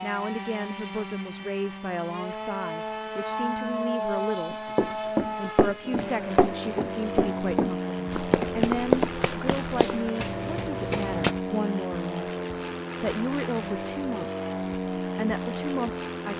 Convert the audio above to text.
Now and again her bosom was raised by a long sigh, which seemed to relieve her a little, and for a few seconds she would seem to be quite comfortable. And then, girls like me, what does it matter, one more or less, that you were ill for 2 months, and that for 2 months I